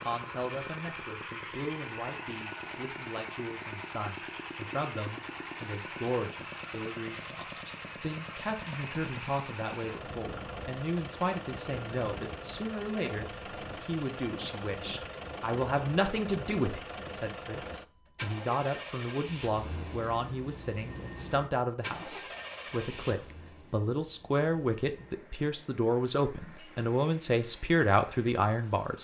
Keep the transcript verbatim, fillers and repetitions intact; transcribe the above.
Hans held up a necklace of blue and white beads that glistened like jewels in the sun, and from them hung a gorgeous filigree cross. The captain had heard him talking that way before, and knew in spite of his saying no that sooner or later he would do as she wished. "I will have nothing to do with it," said Fritz, and he got up from the wooden block whereon he was sitting and stumped out of the house. With a click the little square wicket that pierced the door was opened, and a woman's face peered out through the iron bars.